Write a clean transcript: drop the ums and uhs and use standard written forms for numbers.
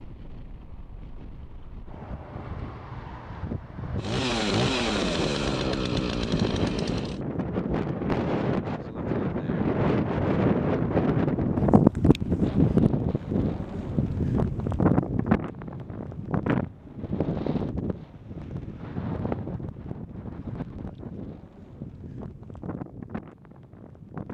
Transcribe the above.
(no speech)